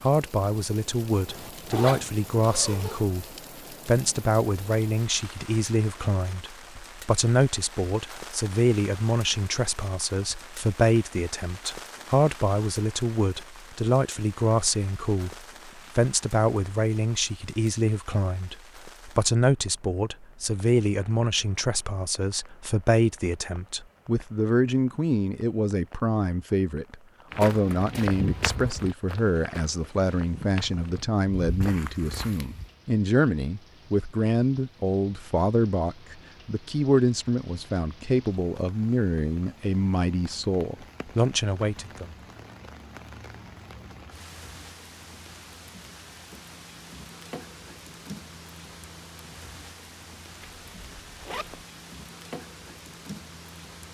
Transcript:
Hard by was a little wood, delightfully grassy and cool, fenced about with railings she could easily have climbed, but a notice board, severely admonishing trespassers, forbade the attempt. Hard by was a little wood, delightfully grassy and cool, fenced about with railings she could easily have climbed, but a notice board, severely admonishing trespassers, forbade the attempt. With the Virgin Queen it was a prime favourite, although not named expressly for her as the flattering fashion of the time led many to assume. In Germany, with grand old Father Bach, the keyboard instrument was found capable of mirroring a mighty soul. Luncheon awaited them.